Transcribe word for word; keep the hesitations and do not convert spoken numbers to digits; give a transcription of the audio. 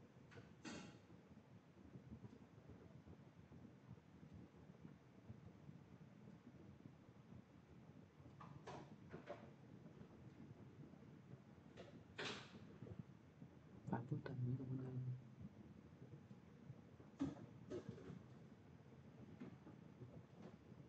Phải vô tình với con ơi.